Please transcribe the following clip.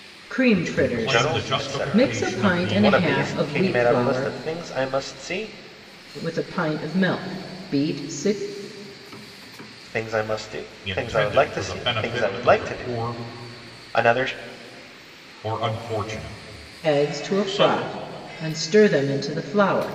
Cream fritters. Mix a pint and a half of wheat flour things I must see with a pint of milk. Beat 6 things I must do. Things I would like to see. Things I would like to do. Another or unfortunate. Eggs to a froth and stir them into the flour.